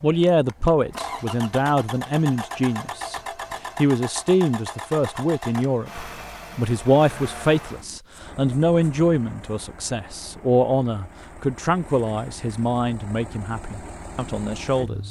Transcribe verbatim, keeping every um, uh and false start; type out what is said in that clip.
Molière the poet was endowed with an eminent genius. He was esteemed as the first wit in Europe, but his wife was faithless, and no enjoyment or success or honour could tranquillize his mind and make him happy. Out on their shoulders,